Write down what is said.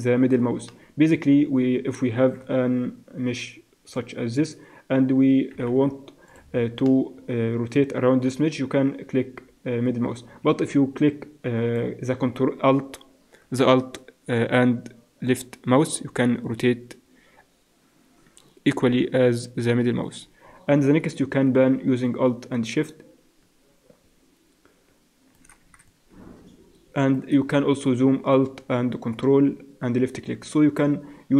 the middle mouse. Basically, if we have an mesh such as this and we want to rotate around this mesh, you can click middle mouse. But if you click the control alt and left mouse, you can rotate equally as the middle mouse. And the next, you can pan using alt and shift, and you can also zoom alt and control and left click. So you can use